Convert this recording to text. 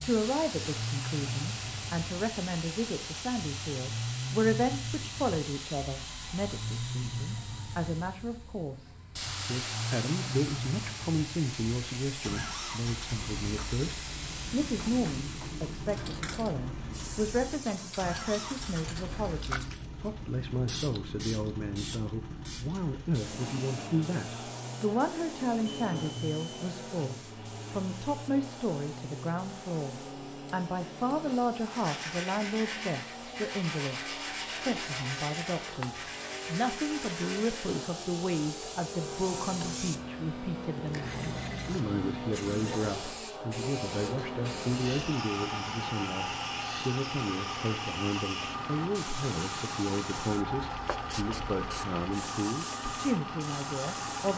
To arrive at this conclusion, and to recommend a visit to Sandyseal, were events which followed each other, medically speaking, as a matter of course. Yes, Adam, there is much common sense in your suggestion. They troubled me at first. Mrs. Norman, expected to follow, was represented by a courteous note of apology. God bless my soul, said the old man, startled. Why on earth would you want to do that? The one hotel in Sandyseal was full, from the topmost story to the ground floor, and by far the larger half of the landlord's guests were invalids, sent to him by the doctors. Nothing but the ripples of the waves as they broke on the beach, repeated the man. In a moment he had raised her up, and together they rushed out through the open door into the sunlight, Sir Nathaniel close behind them. They were all pale except the old diplomatist. She looked both calm and cool. Opportunity, my dear, of